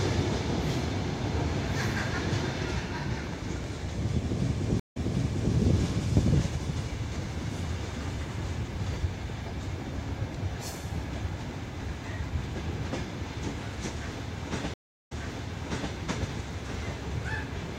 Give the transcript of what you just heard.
(no speech)